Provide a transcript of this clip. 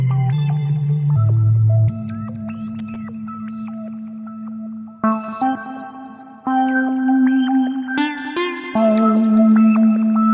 (no speech)